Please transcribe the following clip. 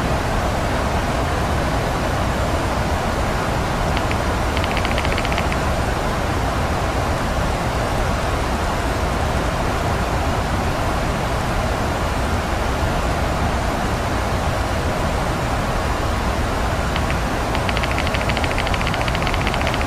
(no speech)